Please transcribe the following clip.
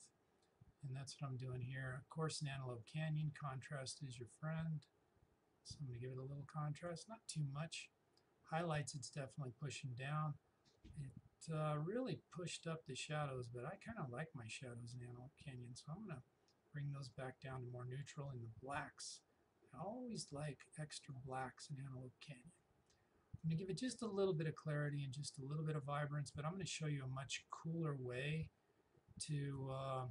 And that's what I'm doing here. Of course, in Antelope Canyon, contrast is your friend. So I'm going to give it a little contrast, not too much. Highlights, it's definitely pushing down. It really pushed up the shadows, but I kind of like my shadows in Antelope Canyon, so I'm going to bring those back down to more neutral. In the blacks, I always like extra blacks in Antelope Canyon. I'm going to give it just a little bit of clarity and just a little bit of vibrance, but I'm going to show you a much cooler way to